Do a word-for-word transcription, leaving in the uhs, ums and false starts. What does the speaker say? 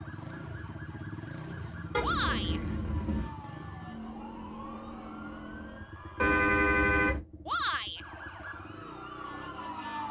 Why? Why?